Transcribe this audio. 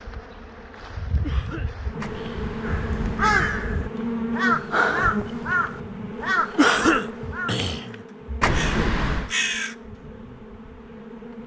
(no speech)